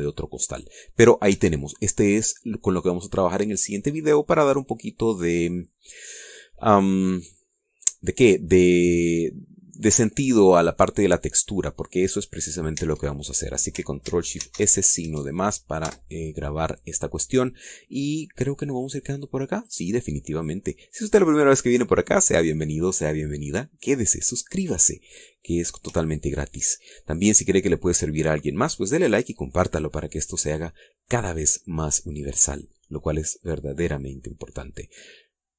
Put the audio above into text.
de otro costal. Pero ahí tenemos. Este es con lo que vamos a trabajar en el siguiente video para dar un poquito de sentido a la parte de la textura, porque eso es precisamente lo que vamos a hacer. Así que Control-Shift-S, signo de más para grabar esta cuestión. Y creo que nos vamos a ir quedando por acá. Sí, definitivamente. Si usted es la primera vez que viene por acá, sea bienvenido, sea bienvenida. Quédese, suscríbase, que es totalmente gratis. También si cree que le puede servir a alguien más, pues dele like y compártalo para que esto se haga cada vez más universal, lo cual es verdaderamente importante.